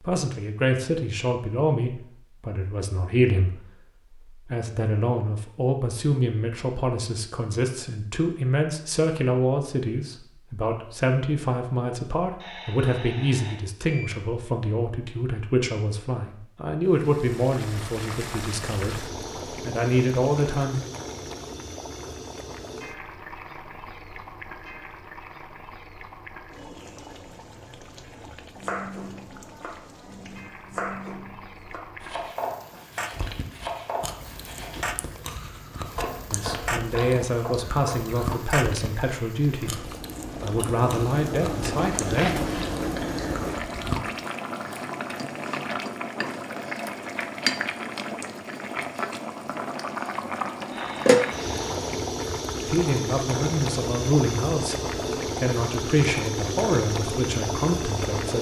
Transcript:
Possibly a great city shot below me, but it was not helium, as that alone of all Basumian metropolises consists in 2 immense circular walled cities, about 75 miles apart, and would have been easily distinguishable from the altitude at which I was flying. I knew it would be morning before he could be discovered, and I needed all the time. One day, as I was passing above the palace on patrol duty, I would rather lie dead beside her there. Feeling up the windows of our ruling house, cannot appreciate the horror with which I contemplate